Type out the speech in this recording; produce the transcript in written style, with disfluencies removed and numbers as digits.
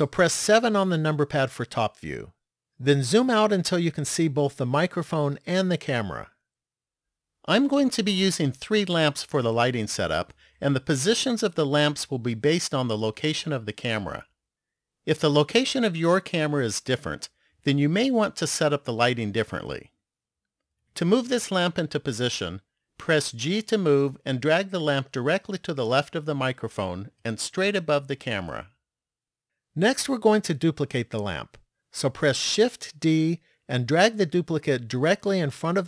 So press 7 on the number pad for top view. Then zoom out until you can see both the microphone and the camera. I'm going to be using 3 lamps for the lighting setup, and the positions of the lamps will be based on the location of the camera. If the location of your camera is different, then you may want to set up the lighting differently. To move this lamp into position, press G to move and drag the lamp directly to the left of the microphone and straight above the camera. Next, we're going to duplicate the lamp. So press Shift D and drag the duplicate directly in front of